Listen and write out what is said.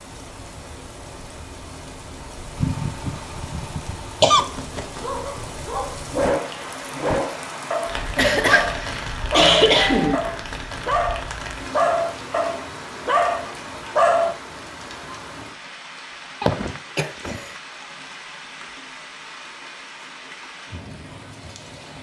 (no speech)